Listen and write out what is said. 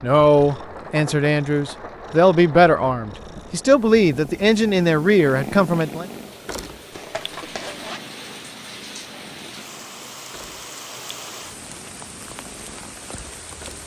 "No," answered Andrews. "They'll be better armed." He still believed that the engine in their rear had come from Atlanta.